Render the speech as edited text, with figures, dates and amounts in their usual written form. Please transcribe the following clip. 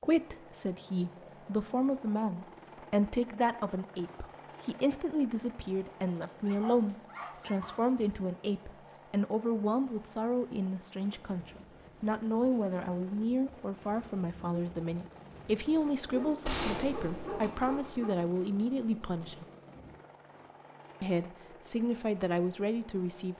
"Quit," said he, "the form of a man, and take that of an ape." He instantly disappeared and left me alone, transformed into an ape, and overwhelmed with sorrow in a strange country, not knowing whether I was near or far from my father's dominion. If he only scribbles the paper, I promise you that I will immediately punish him." My head signified that I was ready to receive